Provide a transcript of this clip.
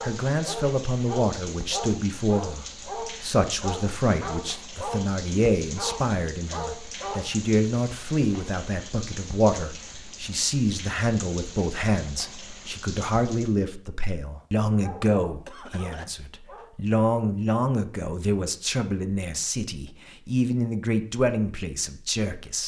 Her glance fell upon the water which stood before her. Such was the fright which the Thénardier inspired in her, that she dared not flee without that bucket of water. She seized the handle with both hands. She could hardly lift the pail. "Long ago," he answered. "Long, long ago, there was trouble in their city, even in the great dwelling place of Cherkis.